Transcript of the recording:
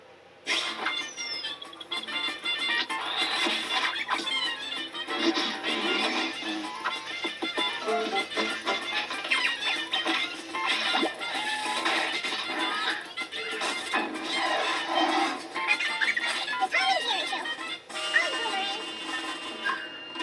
(no speech)